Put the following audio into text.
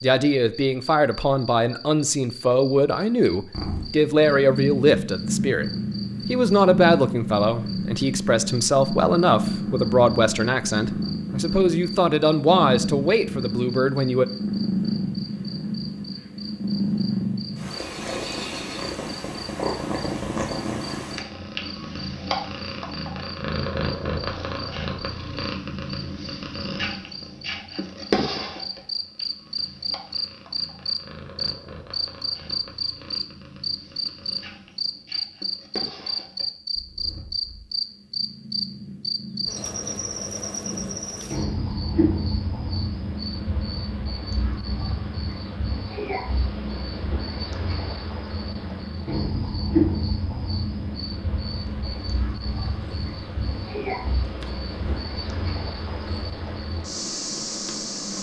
The idea of being fired upon by an unseen foe would, I knew, give Larry a real lift of the spirit. He was not a bad-looking fellow, and he expressed himself well enough with a broad western accent. I suppose you thought it unwise to wait for the Bluebird when you would...